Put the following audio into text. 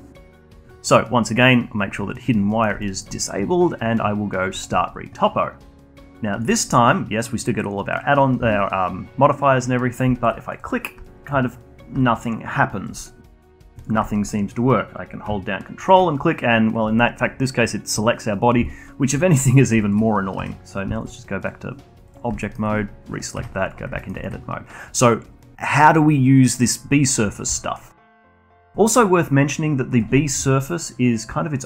So once again, I'll make sure that hidden wire is disabled, and I will go start retopo. Now this time, yes, we still get all of our add-ons, our modifiers and everything, but if I click, kind of nothing happens. Nothing seems to work. I can hold down Control and click, and well, in that fact, this case, it selects our body, which if anything is even more annoying. So now let's just go back to object mode, reselect that, go back into edit mode. So how do we use this B surface stuff? Also worth mentioning that the B surface is kind of its